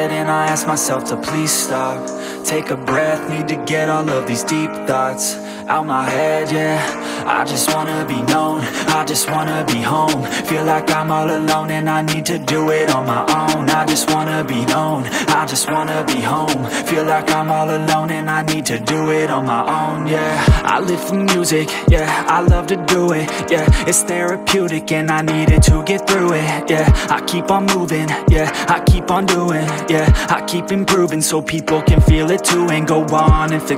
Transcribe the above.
And I ask myself to please stop, take a breath, need to get all of these deep thoughts out my head, yeah. I just wanna be known, I just wanna be home. Feel like I'm all alone and I need to do it on my own. I just wanna be known, I just wanna be home. Feel like I'm all alone and I need to do it on my own, yeah. I live for music, yeah, I love to do it, yeah. It's therapeutic and I need it to get through it, yeah. I keep on moving, yeah, I keep on doing, yeah. I keep improving so people can feel it too and go on and fix